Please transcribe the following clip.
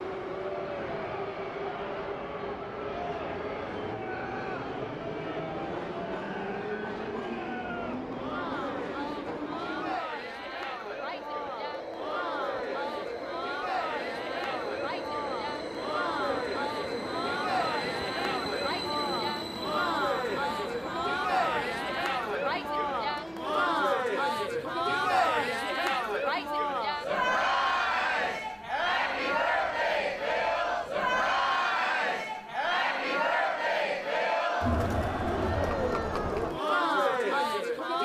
(no speech)